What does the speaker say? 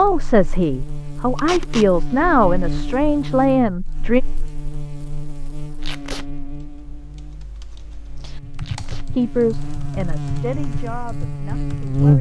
"Oh," says he, "how I feels now in a strange land, keepers and a steady job enough to worry."